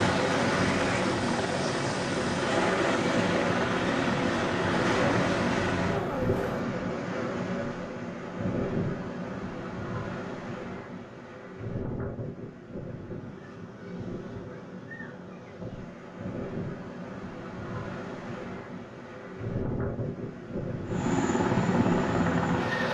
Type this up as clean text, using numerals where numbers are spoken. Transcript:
(no speech)